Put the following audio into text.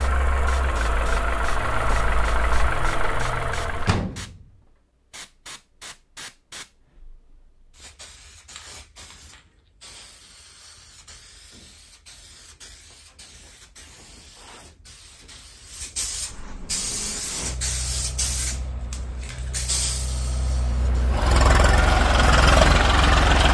(no speech)